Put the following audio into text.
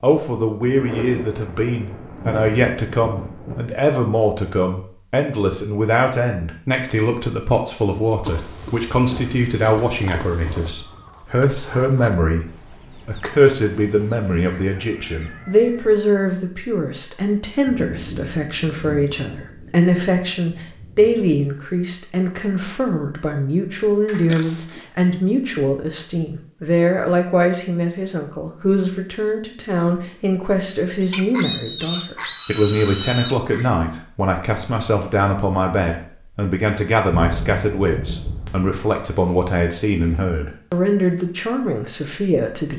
Oh, for the weary years that have been, and are yet to come, and ever more to come, endless and without end. Next he looked at the pots full of water, which constituted our washing apparatus. Curse her memory. Accursed be the memory of the Egyptian. They preserve the purest and tenderest affection for each other, an affection daily increased and confirmed by mutual endearments and mutual esteem. There likewise he met his uncle, who was returned to town in quest of his new married daughter. It was nearly 10 o'clock at night when I cast myself down upon my bed and began to gather my scattered wits and reflect upon what I had seen and heard. Rendered the charming Sophia to the